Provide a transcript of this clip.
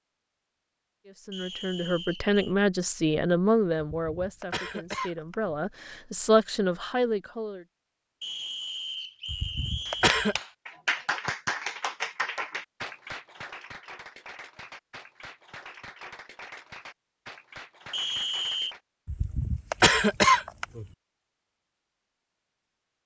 Gifts in return to Her Britannic Majesty, and among them were a West African state umbrella, a selection of highly colored